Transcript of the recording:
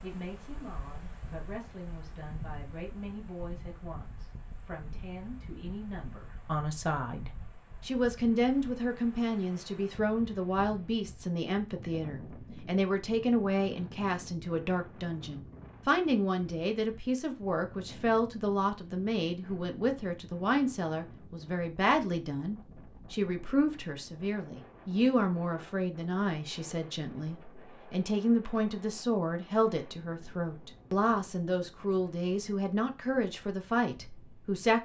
It may seem odd, but wrestling was done by a great many boys at once, from 10 to any number, on a side. She was condemned with her companions to be thrown to the wild beasts in the amphitheater, and they were taken away and cast into a dark dungeon. Finding one day that a piece of work which fell to the lot of the maid who went with her to the wine cellar was very badly done, she reproved her severely. "You are more afraid than I," she said gently, and taking the point of the sword, held it to her throat. Alas, in those cruel days, who had not courage for the fight, who sacrificed